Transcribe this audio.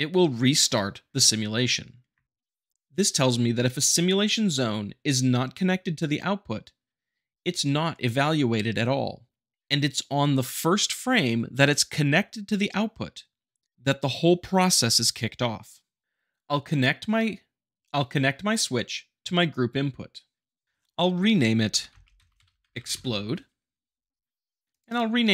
it will restart the simulation. This tells me that if a simulation zone is not connected to the output, it's not evaluated at all. And it's on the first frame that it's connected to the output that the whole process is kicked off. I'll connect my switch to my group input. I'll rename it Explode, and I'll rename